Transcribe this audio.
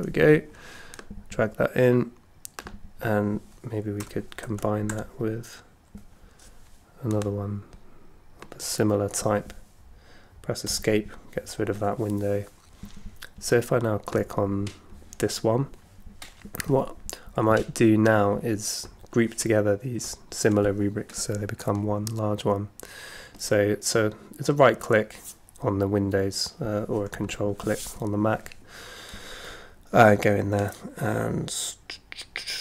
There we go. Drag that in, and maybe we could combine that with another one of a similar type. Press escape, gets rid of that window. So if I now click on this one, what I might do now is group together these similar rubrics so they become one large one. So it's a right click on the Windows or a control click on the Mac. Go in there and